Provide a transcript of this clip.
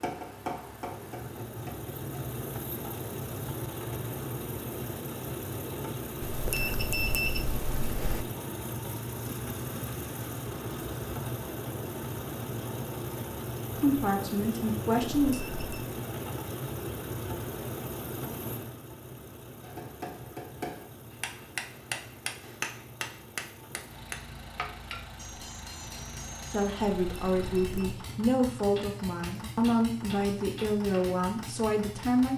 Compartment in question is shall have it or it will be no fault of mine. Unknown by the earlier one, so I determined